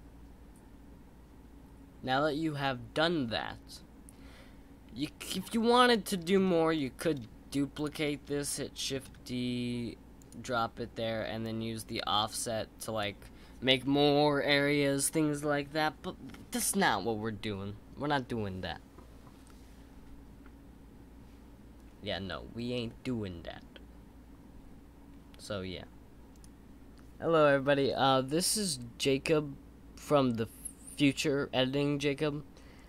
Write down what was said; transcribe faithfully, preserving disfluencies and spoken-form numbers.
Now that you have done that, you, if you wanted to do more, you could duplicate this, hit Shift D, drop it there, and then use the offset to like make more areas, things like that. But that's not what we're doing. We're not doing that. Yeah, no, we ain't doing that. So yeah. Hello everybody, uh, this is Jacob from the future, editing Jacob,